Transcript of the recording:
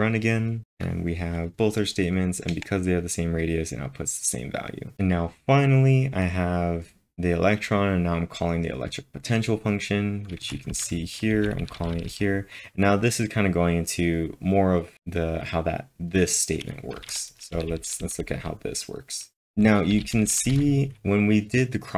run again, and we have both our statements, and because they have the same radius, it outputs the same value. And now finally, I have the electron, and now I'm calling the electric potential function, which you can see here. I'm calling it here. Now this is kind of going into more of how this statement works. So let's look at how this works. Now you can see when we did the